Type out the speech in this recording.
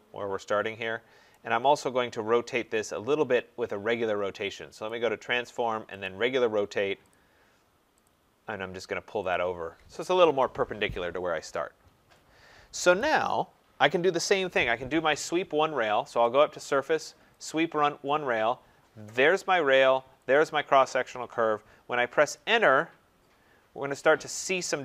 where we're starting here. And I'm also going to rotate this a little bit with a regular rotation. So let me go to transform and then regular rotate. And I'm just going to pull that over. So it's a little more perpendicular to where I start. So now I can do the same thing. I can do my sweep one rail. So I'll go up to surface, sweep one rail. There's my rail. There's my cross-sectional curve. When I press enter, we're going to start to see some